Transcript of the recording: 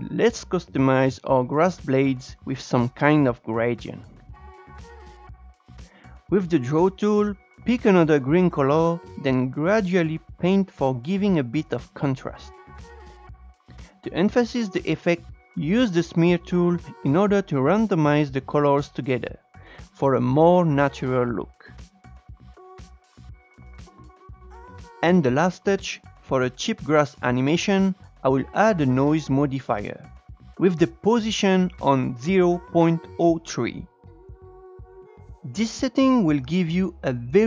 Let's customize our grass blades with some kind of gradient. With the draw tool, pick another green color, then gradually paint for giving a bit of contrast. To emphasize the effect, use the smear tool in order to randomize the colors together for a more natural look. And the last touch, for a cheap grass animation, I will add a noise modifier with the position on 0.03. This setting will give you a very